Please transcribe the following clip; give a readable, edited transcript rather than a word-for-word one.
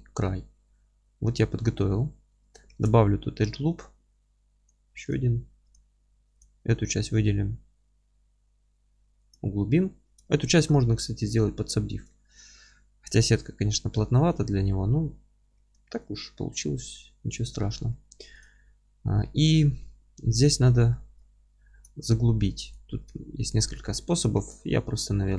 край. Вот я подготовил. Добавлю тут edge loop. Еще один. Эту часть выделим. Углубим. Эту часть можно, кстати, сделать под subdiv. Хотя сетка, конечно, плотновата для него. Но так уж получилось. Ничего страшного. И здесь надо заглубить. Тут есть несколько способов. Я просто, наверное,